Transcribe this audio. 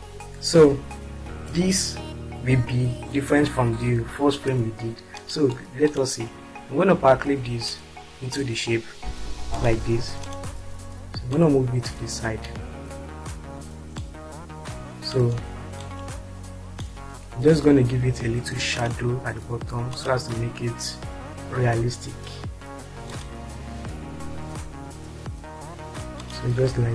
So this will be different from the first frame we did. So let us see. I'm going to power clip this into the shape like this. So I'm going to move it to the side. So I'm just going to give it a little shadow at the bottom so as to make it realistic. So just like